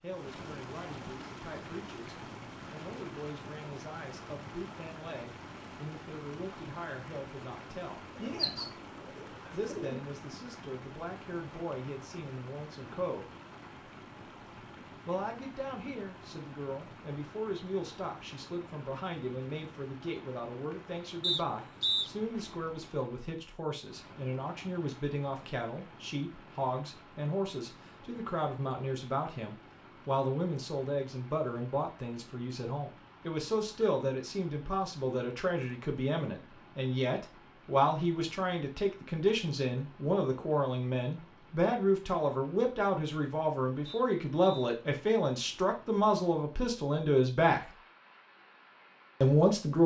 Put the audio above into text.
Hale was wearing riding boots and tight breeches, and one of the boys ran his eyes up boot and leg, and if they were lifted higher, Hale could not tell. Yes. This, then, was the sister of the black-haired boy he had seen in the Lonesome Cove. "Well, I get down here," said the girl, and before his mule stopped, she slid from behind him and made for the gate without a word of thanks or goodbye. Soon the square was filled with hitched horses, and an auctioneer was bidding off cattle, sheep, hogs, and horses to the crowd of mountaineers about him, while the women sold eggs and butter and bought things for use at home. It was so still that it seemed impossible that a tragedy could be imminent, and yet, while he was trying to take the conditions in, one of the quarreling men, Bad Rufe Tolliver, whipped out his revolver, and before he could level it, a Falin struck the muzzle of a pistol into his back. And once the girl